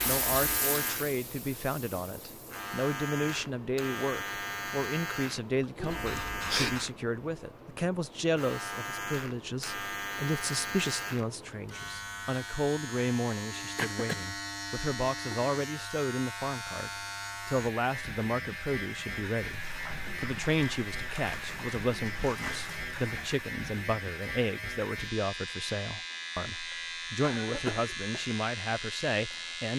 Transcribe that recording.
No art or trade could be founded on it. No diminution of daily work or increase of daily comfort could be secured with it. The camp was jealous of its privileges and looked suspiciously on strangers. On a cold, grey morning she stood waiting, with her boxes already stowed in the farm cart, till the last of the market produce should be ready. For the train she was to catch was of less importance than the chickens and butter and eggs that were to be offered for sale. Jointly with her husband she might have her say, and